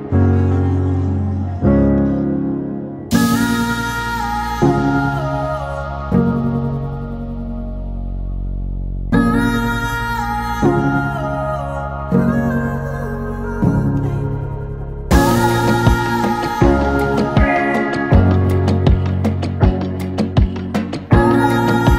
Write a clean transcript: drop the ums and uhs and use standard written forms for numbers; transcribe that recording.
(no speech)